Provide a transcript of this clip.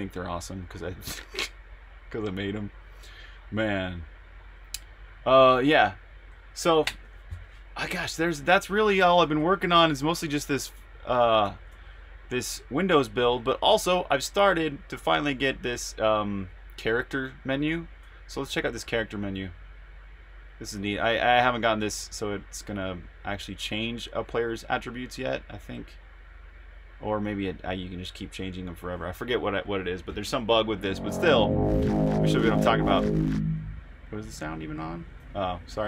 think they're awesome because I made them. Man. Yeah. So, gosh, that's really all I've been working on. Is mostly just this this Windows build, but also I've started to finally get this character menu. So let's check out this character menu. This is neat. I haven't gotten this, so it's gonna actually change a player's attributes yet, I think. Or maybe you can just keep changing them forever. I forget what it is, but there's some bug with this. But still, we should be what I'm talking about. What is the sound even on? Oh, sorry.